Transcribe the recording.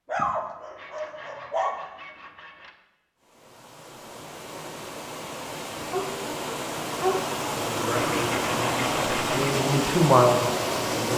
Only 2 miles.